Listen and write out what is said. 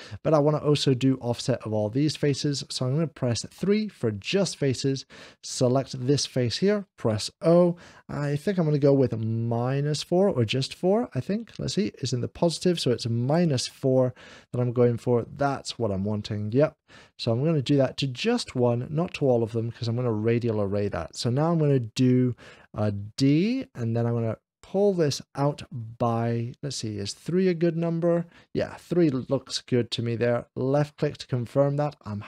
but I want to also do offset of all these faces. So I'm going to press 3 for just faces, select this face here, press O. I think I'm going to go with -4 or just 4. I think, let's see, it's in the positive. So it's -4 that I'm going for. That's what I'm wanting. Yep. So I'm going to do that to just one, not to all of them, because I'm going to radial array that. So now I'm going to do a D, and then I'm going to pull this out by, let's see, is 3 a good number? Yeah, 3 looks good to me there. Left click to confirm that. I'm